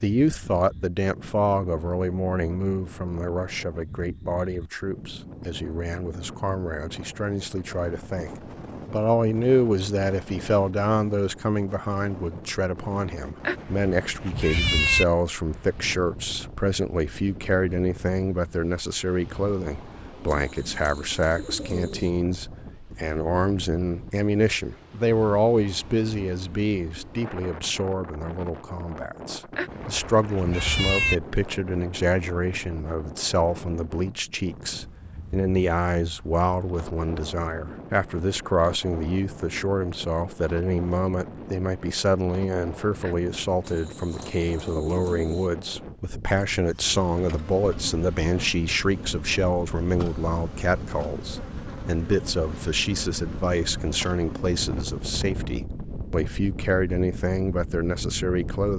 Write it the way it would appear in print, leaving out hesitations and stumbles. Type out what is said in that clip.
The youth thought the damp fog of early morning moved from the rush of a great body of troops. As he ran with his comrades, he strenuously tried to think, but all he knew was that if he fell down, those coming behind would tread upon him. Men extricated themselves from thick shirts. Presently few carried anything but their necessary clothing, blankets, haversacks, canteens, and arms and ammunition. They were always busy as bees, deeply absorbed in their little combats. The struggle in the smoke had pictured an exaggeration of itself on the bleached cheeks and in the eyes wild with one desire. After this crossing, the youth assured himself that at any moment they might be suddenly and fearfully assaulted from the caves of the lowering woods. With the passionate song of the bullets and the banshee shrieks of shells were mingled loud catcalls and bits of facetious advice concerning places of safety. Few carried anything but their necessary clothing.